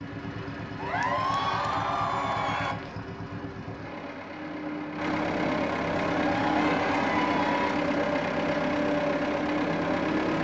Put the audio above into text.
(no speech)